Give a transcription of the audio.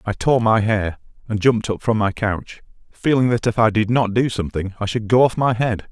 I tore my hair and jumped up from my couch, feeling that if I did not do something, I should go off my head.